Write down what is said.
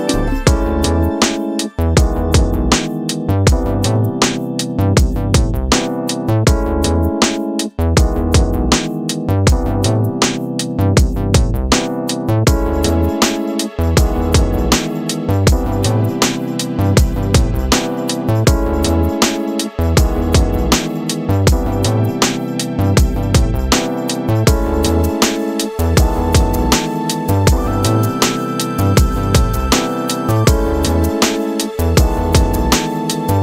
(no speech)